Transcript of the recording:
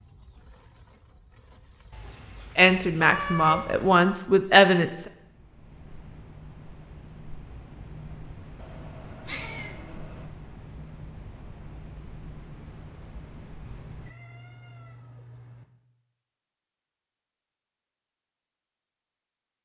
answered Maximov at once with evidence.